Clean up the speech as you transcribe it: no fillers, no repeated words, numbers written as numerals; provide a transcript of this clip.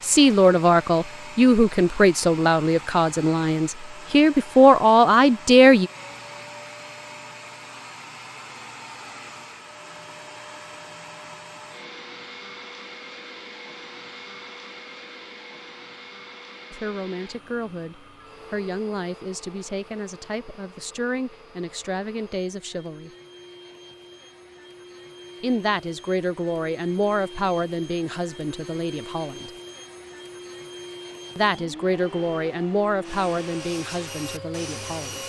See, Lord of Arkle, you who can prate so loudly of cods and lions, here before all I dare you. Her romantic girlhood, her young life is to be taken as a type of the stirring and extravagant days of chivalry. In that is greater glory and more of power than being husband to the Lady of Holland. That is greater glory and more of power than being husband to the Lady of Holland.